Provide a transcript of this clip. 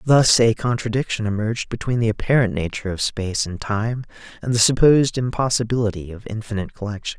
Thus, a contradiction emerged between the apparent nature of space and time and the supposed impossibility of infinite collection.